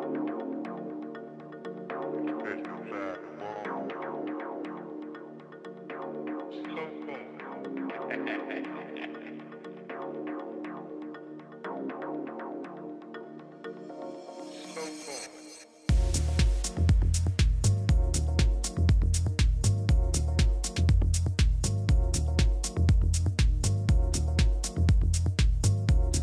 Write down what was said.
(no speech)